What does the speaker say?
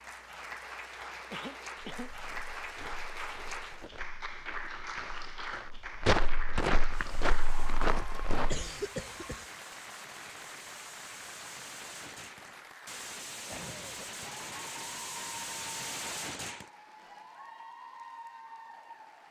(no speech)